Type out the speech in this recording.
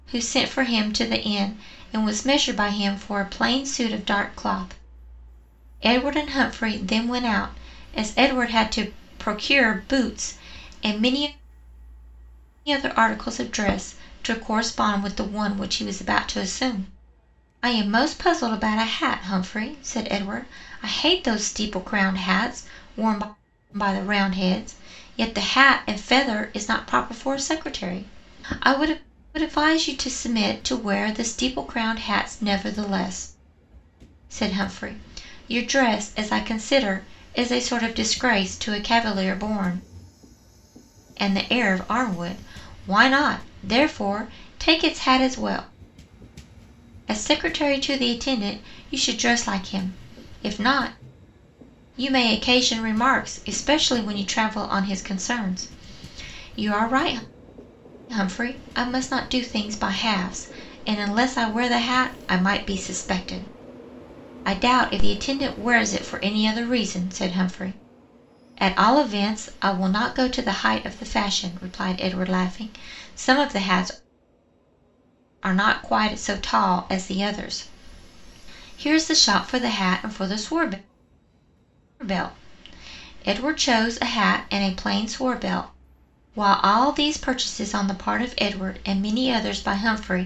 who sent for him to the inn, and was measured by him for a plain suit of dark cloth. Edward and Humfrey then went out, as Edward had to procure boots and many other articles of dress to correspond with the one which he was about to assume. "I am most puzzled about a hat, Humfrey," said Edward. "I hate those steeple-crowned hats worn by the Roundheads, yet the hat and feather is not proper for a secretary. I would advise you to submit to wear the steeple-crowned hats nevertheless," said Humfrey. "Your dress, as I consider, is a sort of disgrace to a cavalier born, and the heir of Arnwood. Why not, therefore, take its hat as well? As secretary to the intendant, you should dress like him. If not, you may occasion remarks, especially when you travel on his concerns." "You are right, Humfrey. I must not do things by halves, and unless I wear the hat, I might be suspected." "I doubt if the attendant wears it for any other reason," said Humfrey. "At all events, I will not go to the height of the fashion," replied Edward, laughing. "Some of the hats are not quite so tall as the others. Here is the shop for the hat and for the sword belt." Edward chose a hat and a plain sword belt. While all these purchases on the part of Edward, and many others by Humfrey,